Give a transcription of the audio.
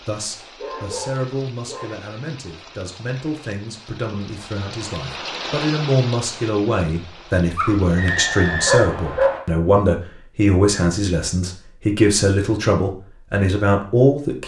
Thus, the cerebral muscular alimentive does mental things predominantly throughout his life, but in a more muscular way than if he were an extreme cerebral. No wonder he always has his lessons, he gives her little trouble, and is about all that